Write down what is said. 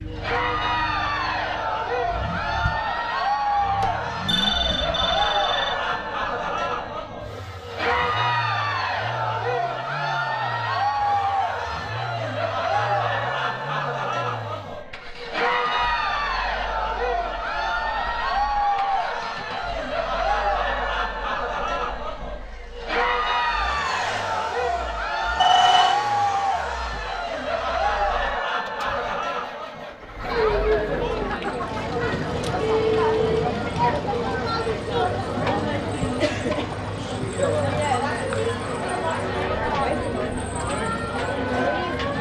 (no speech)